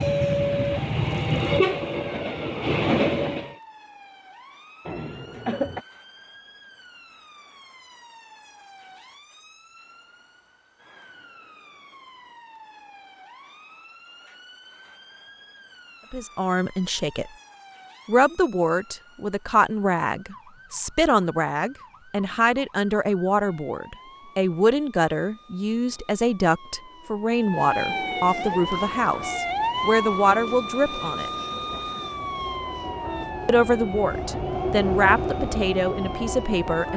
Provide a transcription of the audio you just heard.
His arm and shake it. Rub the wart with a cotton rag. Spit on the rag and hide it under a water board, a wooden gutter used as a duct for rainwater off the roof of a house, where the water will drip on it. Put over the wart, then wrap the potato in a piece of paper